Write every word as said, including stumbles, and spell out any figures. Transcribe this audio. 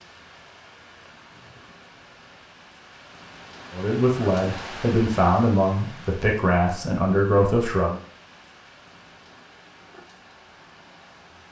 Loaded with lead had been found among the thick grass and undergrowth of shrub.